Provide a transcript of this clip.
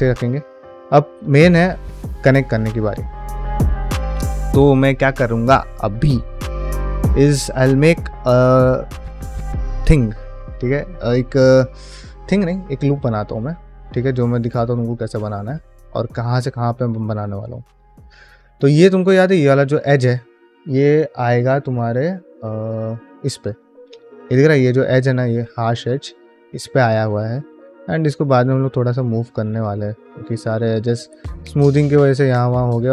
से रखेंगे। अब मेन है कनेक्ट करने की बारी। तो मैं क्या करूँगा अभी is I will make thing, ठीक है, एक थिंग नहीं, एक लूप बनाता हूँ मैं, ठीक है, जो मैं दिखाता हूँ तुमको कैसे बनाना है और कहाँ से कहाँ पे बनाने वाला हूँ। तो ये तुमको याद है, ये वाला जो एज है ये आएगा तुम्हारे इस पे, ये दिख रहा है, ये जो एज है ना, ये हार्श एज इस पे आया हुआ है। एंड इसको बाद में हम लोग थोड़ा सा मूव करने वाले हैं क्योंकि सारे एजेस स्मूथिंग की वजह से यहाँ वहाँ हो गया।